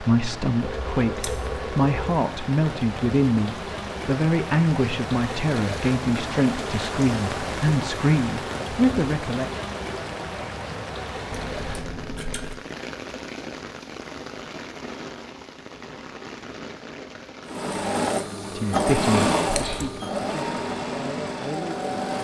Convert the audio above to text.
My stomach quaked. My heart melted within me. The very anguish of my terror gave me strength to scream, and scream, with the recollection. Bitten